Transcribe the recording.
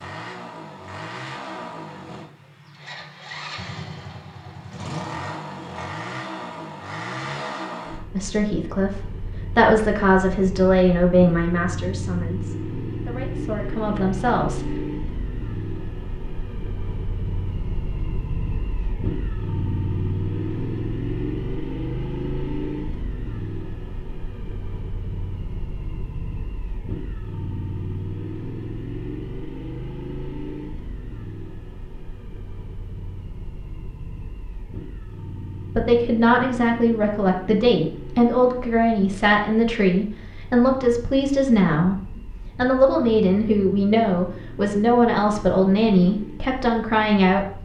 Mr. Heathcliff, that was the cause of his delay in obeying my master's summons. The right sort come of themselves. But they could not exactly recollect the date, and old Granny sat in the tree, and looked as pleased as now, and the little maiden, who, we know, was no one else but old Nanny, kept on crying out,